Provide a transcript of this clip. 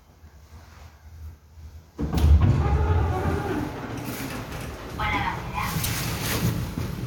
(no speech)